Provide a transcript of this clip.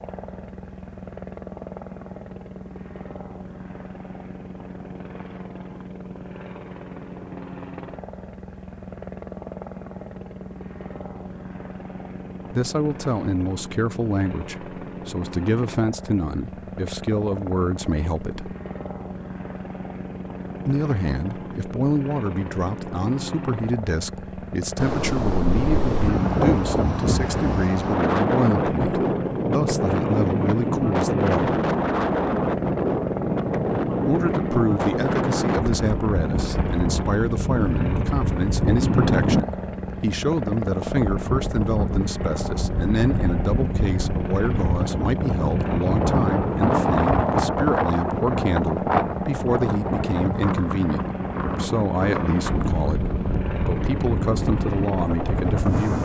This I will tell in most careful language, so as to give offense to none, if skill of words may help it. On the other hand, if boiling water be dropped on a superheated disk, its temperature will immediately be reduced to 6 degrees below the boiling point. Thus the heat level really cools the water. In order to prove the efficacy of this apparatus and inspire the fireman with confidence in its protection, he showed them that a finger first enveloped in asbestos and then in a double case of wire gauze might be held a long time in the flame of a spirit lamp or candle before the heat became inconvenient. So I at least would call it, though people accustomed to the law may take a different view.